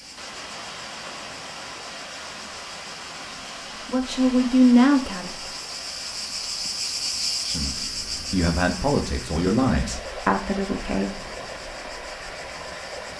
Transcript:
What shall we do now, Count? You have had politics all your lives. Asked the little cave.